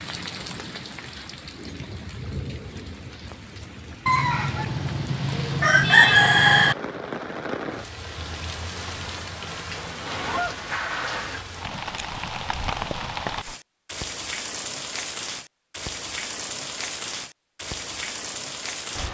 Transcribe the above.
(no speech)